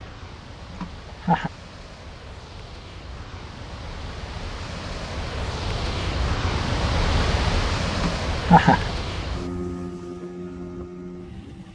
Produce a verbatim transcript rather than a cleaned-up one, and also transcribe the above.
Haha.